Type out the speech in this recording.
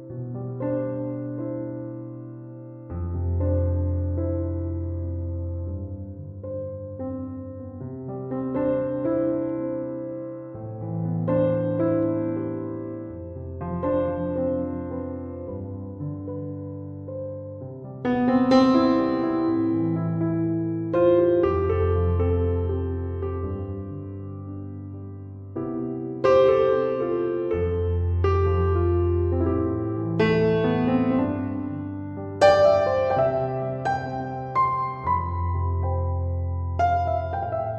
(no speech)